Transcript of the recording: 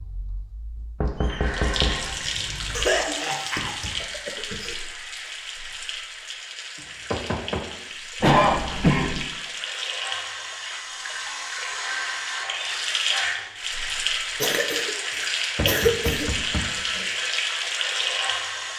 (no speech)